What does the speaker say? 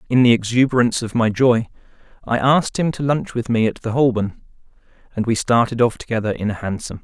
In the exuberance of my joy, I asked him to lunch with me at the Holborn, and we started off together in a hansom.